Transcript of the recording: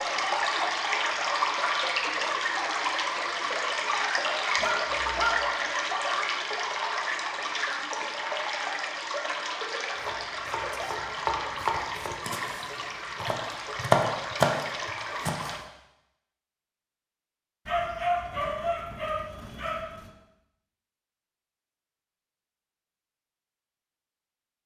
(no speech)